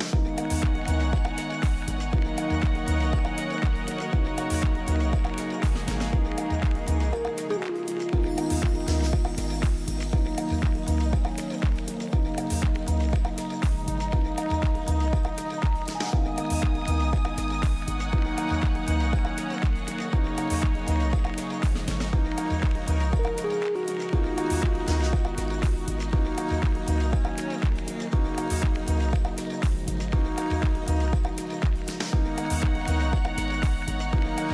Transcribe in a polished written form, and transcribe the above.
(no speech)